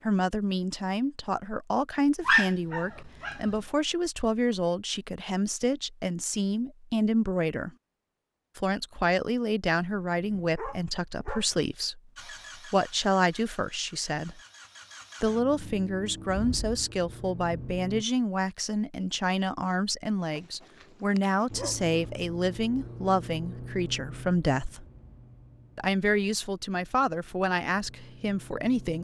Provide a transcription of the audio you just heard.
Her mother, meantime, taught her all kinds of handiwork, and before she was 12 years old, she could hemstitch and seam and embroider. Florence quietly laid down her riding whip and tucked up her sleeves. "What shall I do first?" she said. The little fingers, grown so skillful by bandaging waxen and china arms and legs, were now to save a living, loving creature from death. "I am very useful to my father, for when I ask him for anything,